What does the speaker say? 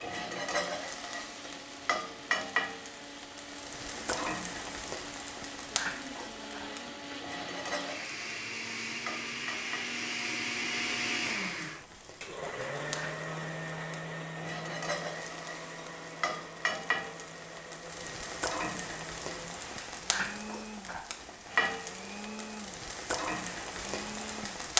(no speech)